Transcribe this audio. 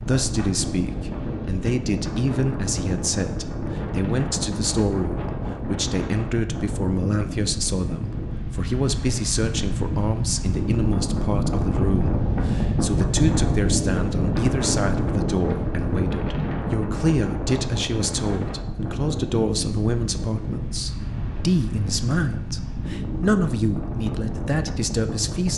Thus did he speak, and they did even as he had said. They went to the storeroom, which they entered before Melanthius saw them, for he was busy searching for arms in the innermost part of the room. So the two took their stand on either side of the door and waited. Euryclea did as she was told, and closed the doors of the women's apartments. D in his mind, none of you need let that disturb his feast